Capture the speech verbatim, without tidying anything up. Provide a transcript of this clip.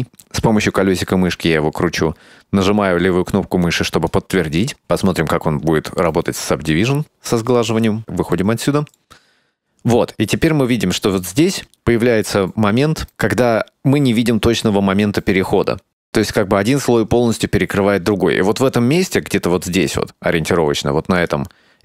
С помощью колесика мышки я его кручу. Нажимаю левую кнопку мыши, чтобы подтвердить. Посмотрим, как он будет работать с Subdivision, со сглаживанием. Выходим отсюда. Вот, и теперь мы видим, что вот здесь появляется момент, когда мы не видим точного момента перехода. То есть как бы один слой полностью перекрывает другой. И вот в этом месте, где-то вот здесь вот, ориентировочно, вот на этом